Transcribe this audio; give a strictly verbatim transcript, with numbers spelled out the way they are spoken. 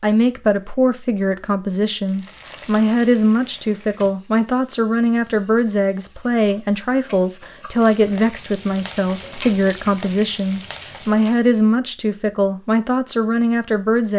I make but a poor figure at composition. My head is much too fickle. My thoughts are running after birds' eggs, play, and trifles, till I get vexed with myself. Figure at composition. My head is much too fickle. My thoughts are running after birds'